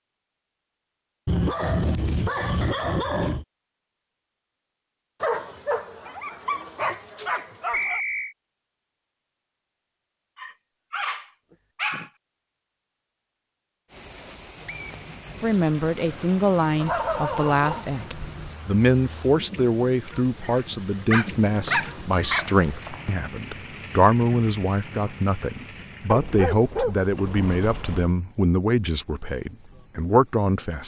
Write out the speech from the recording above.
Remembered a single line of the last act. The men forced their way through parts of the dense mass by strength. It happened. Garmu and his wife got nothing, but they hoped that it would be made up to them when the wages were paid, and worked on fast.